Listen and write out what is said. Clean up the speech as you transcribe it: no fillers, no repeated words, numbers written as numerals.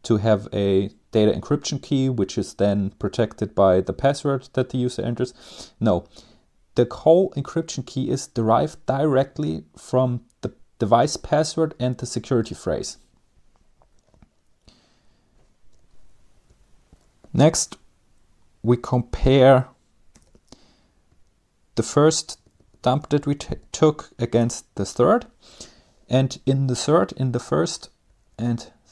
to have a data encryption key, which is then protected by the password that the user enters. No, the whole encryption key is derived directly from the device password and the security phrase. Next, we compare the first dump that we took against the third. And in the third, in the first and